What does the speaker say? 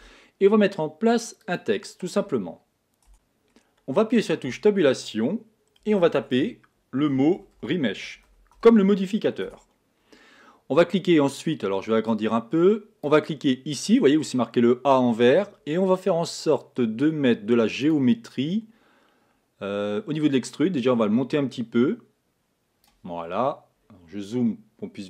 et on va mettre en place un texte, tout simplement. On va appuyer sur la touche tabulation et on va taper le mot remesh, comme le modificateur. On va cliquer ensuite, alors je vais agrandir un peu, on va cliquer ici, vous voyez où c'est marqué le A en vert, et on va faire en sorte de mettre de la géométrie au niveau de l'extrude. Déjà on va le monter un petit peu, voilà, je zoome pour qu'on puisse